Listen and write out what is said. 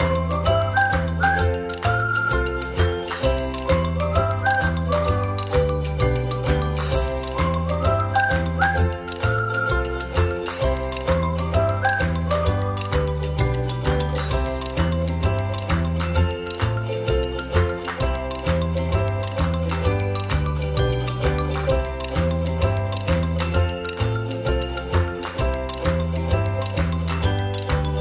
(no speech)